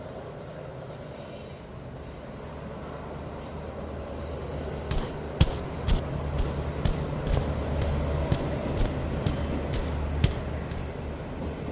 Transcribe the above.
(no speech)